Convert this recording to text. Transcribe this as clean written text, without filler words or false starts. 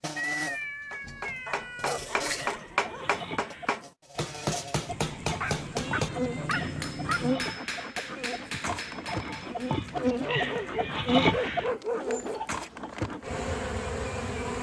(no speech)